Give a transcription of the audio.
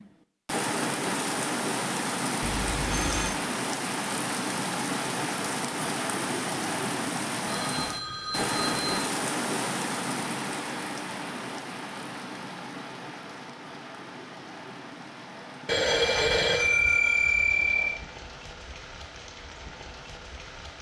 (no speech)